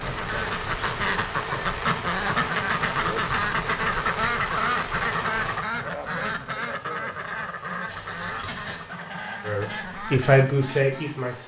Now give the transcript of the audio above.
If I do say it myself.